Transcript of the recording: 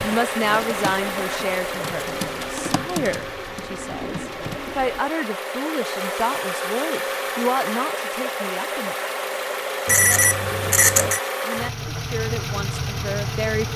You must now resign her share to her. Sire, she says, if I uttered a foolish and thoughtless word, you ought not to take me up in it. Lunete procured at once for her a very